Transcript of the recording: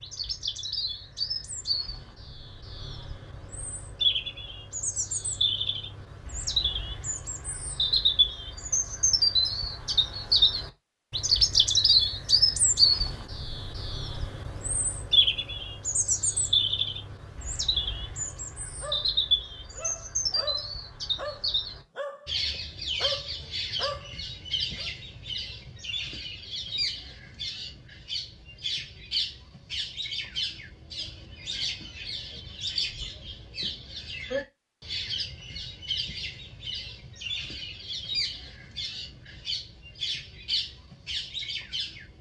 (no speech)